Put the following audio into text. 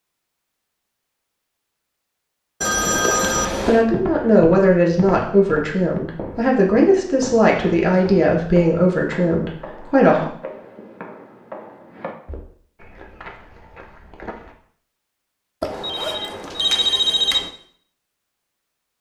But I do not know whether it is not over-trimmed. I have the greatest dislike to the idea of being over-trimmed. Quite a...